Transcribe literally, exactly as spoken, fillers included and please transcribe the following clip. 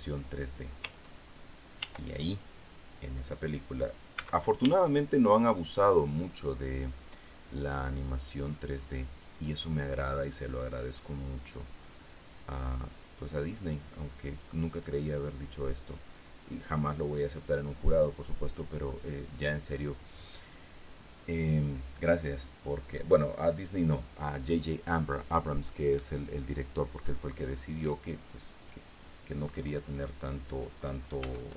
tres D. Y ahí, en esa película, afortunadamente no han abusado mucho de la animación tres D, y eso me agrada y se lo agradezco mucho a, pues a Disney, aunque nunca creía haber dicho esto y jamás lo voy a aceptar en un jurado, por supuesto, pero eh, ya en serio, eh, gracias, porque, bueno, a Disney no, a J J Abrams, que es el, el director, porque él fue el que decidió que, pues, que, que no quería tener tanto, tanto